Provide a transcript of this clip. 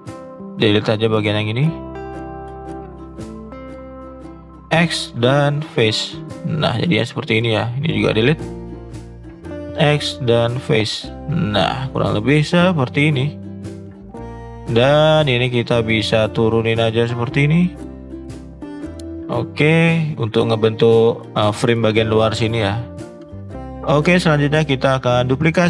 Delete aja bagian yang ini. X dan face. Nah, jadinya seperti ini ya. Ini juga delete. X dan face. Nah, kurang lebih seperti ini. Dan ini kita bisa turunin aja seperti ini. Oke, untuk ngebentuk frame bagian luar sini ya. Oke, selanjutnya kita akan duplikasi